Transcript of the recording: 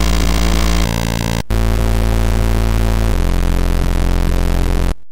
(no speech)